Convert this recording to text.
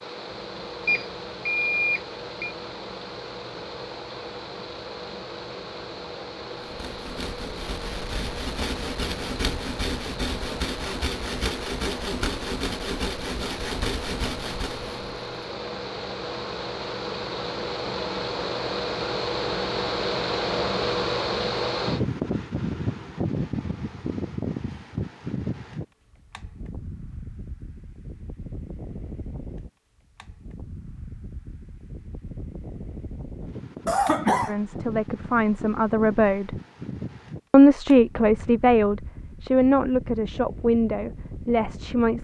Till they could find some other abode. On the street closely veiled, she would not look at a shop window, lest she might